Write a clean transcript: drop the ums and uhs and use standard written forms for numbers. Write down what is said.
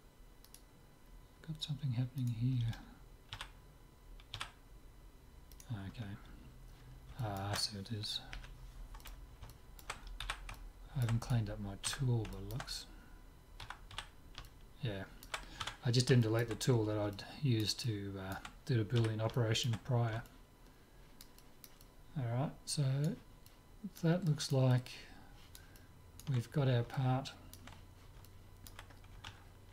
Got something happening here. Okay. I see what it is. I haven't cleaned up my tool, but it looks. Yeah. I just didn't delete the tool that I'd used to do the Boolean operation prior. Alright, so that looks like we've got our part